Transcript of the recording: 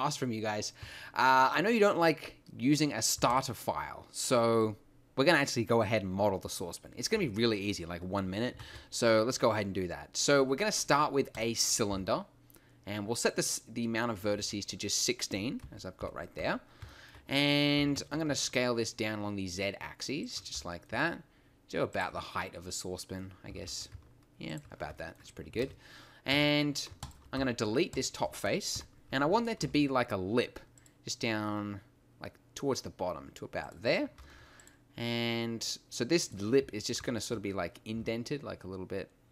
ask from you guys. I know you don't like using a starter file, so we're going to actually go ahead and model the saucepan. It's going to be really easy, like 1 minute. So let's go ahead and do that. So we're going to start with a cylinder, and we'll set the amount of vertices to just 16, as I've got right there. And I'm going to scale this down along the Z-axis, just like that. So about the height of a saucepan, I guess. Yeah, about that. That's pretty good. And I'm going to delete this top face. And I want that to be like a lip, just down like towards the bottom to about there. And so this lip is just going to sort of be like indented, like a little bit